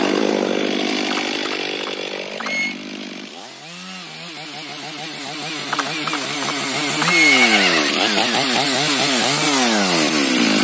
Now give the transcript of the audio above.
(no speech)